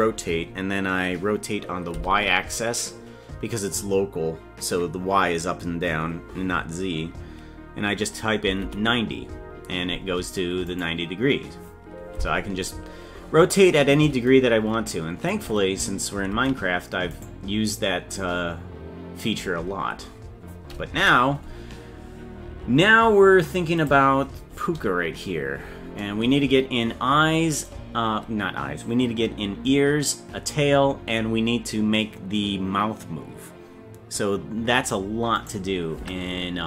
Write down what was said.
rotate, and then I rotate on the y-axis because it's local, so the y is up and down and not z, and I just type in 90 and it goes to the 90 degrees. So I can just rotate at any degree that I want to, and thankfully, since we're in Minecraft, I've used that feature a lot. But now we're thinking about Puka right here, and we need to get in eyes, not eyes, we need to get in ears, a tail, and we need to make the mouth move. So that's a lot to do in